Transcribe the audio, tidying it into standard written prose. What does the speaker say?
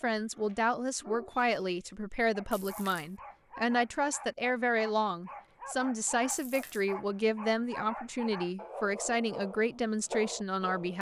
friends will doubtless work quietly to prepare the public mind, and I trust that ere very long, some decisive victory will give them the opportunity for exciting a great demonstration on our behalf.